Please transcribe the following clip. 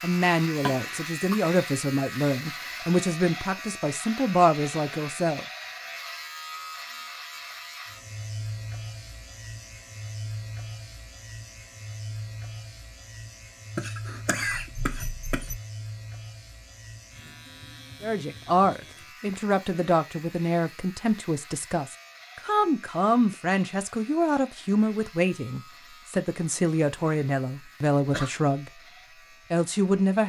a manual art such as any artificer might learn, and which has been practiced by simple barbers like yourself. Surgic art, interrupted the doctor with an air of contemptuous disgust. Come, Francesco, you are out of humor with waiting, said the conciliatorianello, Vella with a shrug. Else you would never